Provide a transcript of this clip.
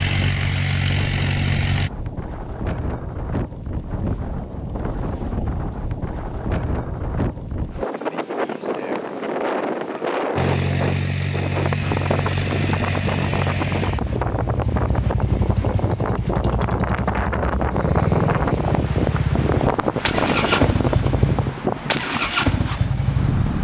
(no speech)